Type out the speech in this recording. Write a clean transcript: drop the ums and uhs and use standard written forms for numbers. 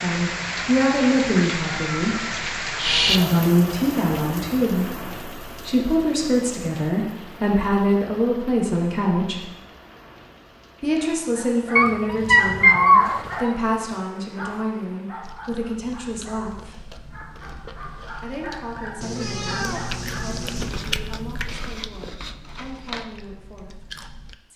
He hadn't looked at me properly, and running the teeth out on too. She pulled her skirts together and patted a little place on the couch. Beatrice listened for a minute or two in the hall, then passed on to the drawing room with a contemptuous laugh. At 8 o'clock on Sunday morning, I unlocked the front door and called me to the forth.